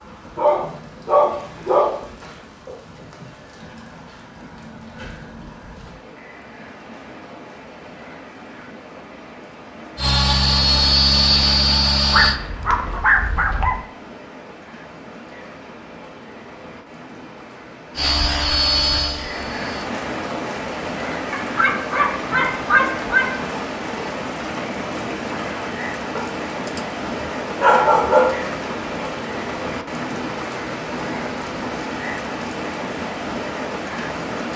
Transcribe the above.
(no speech)